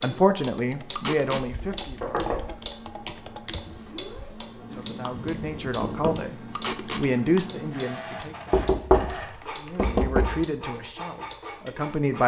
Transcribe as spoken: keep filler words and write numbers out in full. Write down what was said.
Unfortunately, we had only fifty birds, so the now good-natured alcalde, we induced the Indians to take them. We were treated to a shout, accompanied by